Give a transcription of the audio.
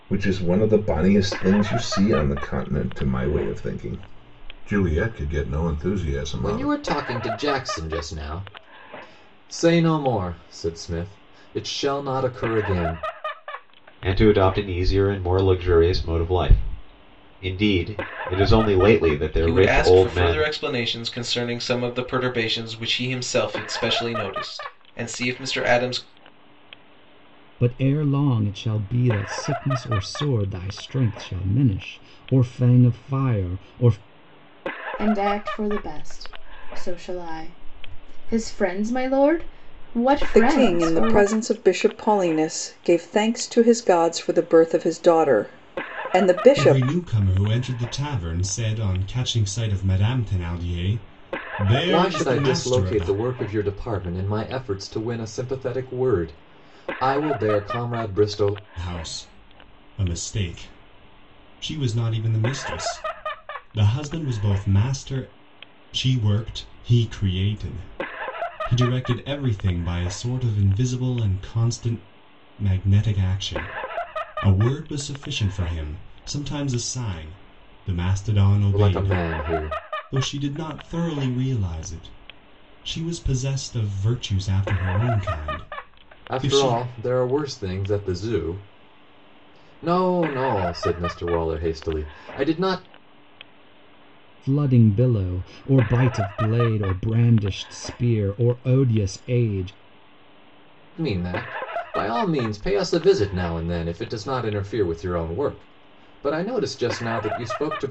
which is one of the bonniest things you see on the continent, to my way of thinking. Juliet could get no enthusiasm out of it. When you were talking to Jackson just now... Say no more, said Smith. It shall not occur again. And to adopt an easier and more luxurious mode of life. Indeed, it is only lately that their rich old men... He would ask for further explanations concerning some of the perturbations which he himself had specially noticed, and see if Mr. Adams... But ere long it shall be that sickness or sword thy strength shall minish, or fang of fire, or... And act for the best. So shall I. His friends, my lord? What friends? The king, in the presence of Bishop Paulinus, gave thanks to his gods for the birth of his daughter. And the bishop... Every newcomer who entered the tavern said, on catching sight of Madame Thénardier, Why should I dislocate the work of your department in my efforts to win a sympathetic word? I will bear Comrade Bristow... House. A mistake. She was not even the mistress. The husband was both master... She worked, he created. He directed everything by a sort of invisible and constant magnetic action. A word was sufficient for him, sometimes a sign. The mastodon obeyed, like a man who... though she did not thoroughly realize it. She was possessed of virtues after her own kind. After all, there are worse things at the zoo. No, said Mr. Waller hastily. I did not... Flooding billow, or bite of blade, or brandished spear, or odious age. I mean that. By all means, pay us a visit now and then, if it does not interfere with your own work. But I noticed just now that you spoke to